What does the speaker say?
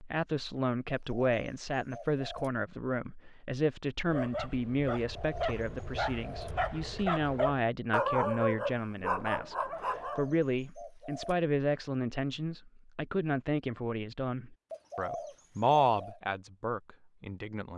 Athos alone kept away and sat in the furthest corner of the room, as if determined to be merely a spectator of the proceedings. You see now why I did not care to know your gentleman in the mask. For really, in spite of his excellent intentions, I could not thank him for what he has done. Bro. Mob, adds Burke indignantly.